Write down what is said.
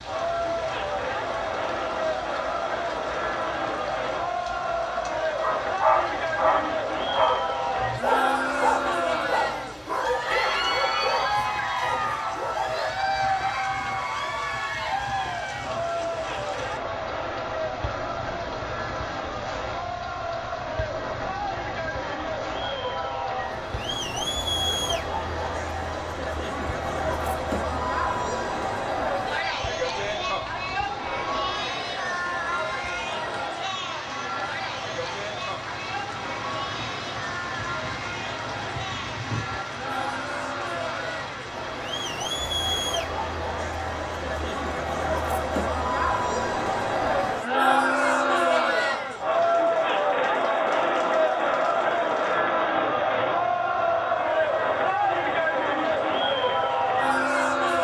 (no speech)